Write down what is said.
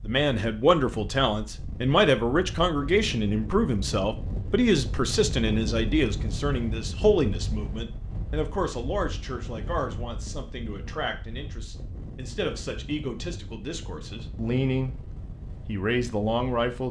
The man had wonderful talents, and might have a rich congregation and improve himself, but he is persistent in his ideas concerning this holiness movement, and of course a large church like ours wants something to attract and interest instead of such egotistical discourses. Leaning, he raised the long rifle